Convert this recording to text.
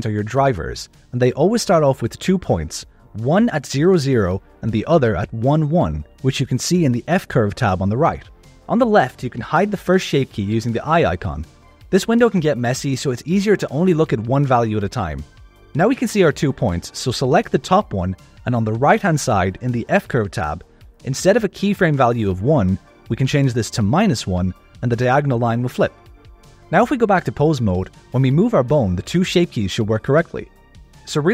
are your drivers, and they always start off with 2 points, one at 0,0 and the other at 1,1, which you can see in the F-curve tab on the right. On the left, you can hide the first shape key using the eye icon. This window can get messy, so it's easier to only look at one value at a time. Now we can see our 2 points, so select the top one, and on the right-hand side in the F-curve tab, instead of a keyframe value of 1, we can change this to -1, and the diagonal line will flip. Now if we go back to pose mode, when we move our bone, the 2 shape keys should work correctly. So